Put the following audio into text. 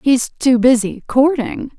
He's too busy courting.